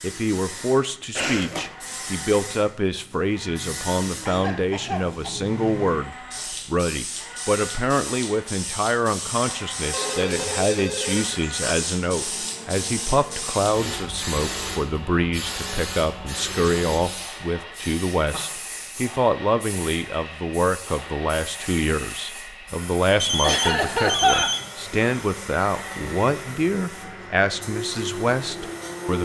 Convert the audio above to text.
If he were forced to speech, he built up his phrases upon the foundation of a single word, ruddy, but apparently with entire unconsciousness that it had its uses as an oath. As he puffed clouds of smoke for the breeze to pick up and scurry off with to the west, he thought lovingly of the work of the last 2 years, of the last month in particular. "Stand without what, dear?" asked Mrs. West.